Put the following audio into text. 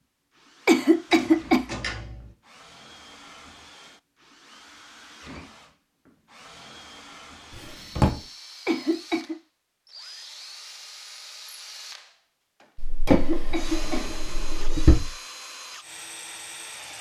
(no speech)